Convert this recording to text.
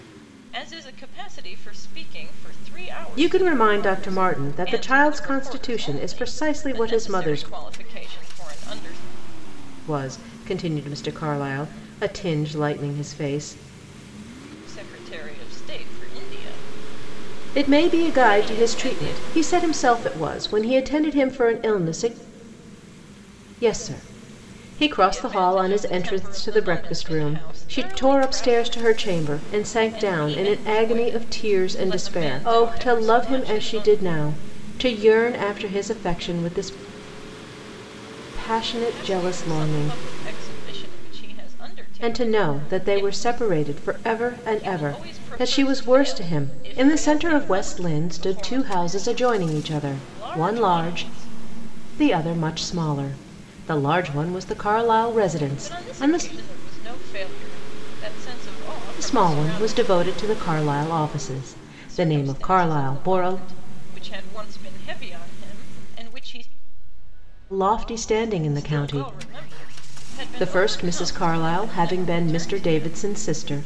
as is a capacity for speaking for 3 hours. You can remind Dr. Martin that the child's constitution is precisely what his mother's qualification for an was, continued Mr. Carlyle, a tinge lightening his face. Secretary of State for India. It may be a guide to his treatment. He said himself it was, when he attended him for an illness. Yes, sir. He crossed the hall on his entrance to the breakfast room. She tore upstairs to her chamber, and sank down in an agony of tears and despair. Oh, to love him as she did now, to yearn after his affection with this passionate, jealous longing, and to know that they were separated for ever and ever, that she was worse to him. In the center of West Lynne stood 2 houses adjoining each other, one large, the other much smaller. The large one was the Carlyle residence, and the small one was devoted to the Carlyle offices. The name of Carlyle bore a which had once been heavy on him, and which he lofty standing in the county. The first Mrs. Carlyle having been Mr. Davidson's sister,